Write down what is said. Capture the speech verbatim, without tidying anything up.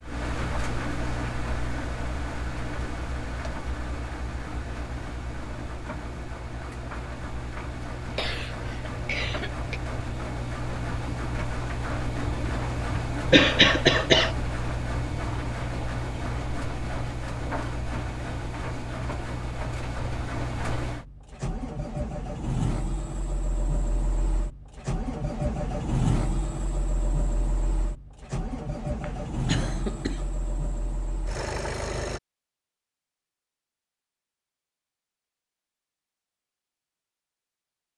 (no speech)